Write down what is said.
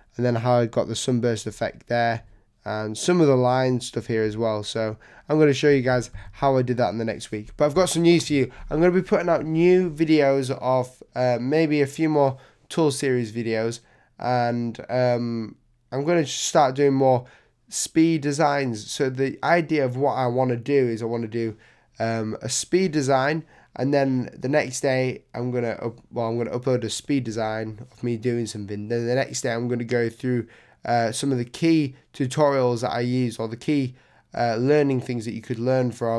and then how I got the sunburst effect there, and some of the line stuff here as well. So I'm going to show you guys how I did that in the next week. But I've got some news for you. I'm going to be putting out new videos of maybe a few more tool series videos, and I'm going to start doing more speed designs. So the idea of what I want to do is I want to do a speed design, and then the next day I'm going to upload a speed design of me doing something. Then the next day I'm going to go through some of the key tutorials that I use, or the key learning things that you could learn from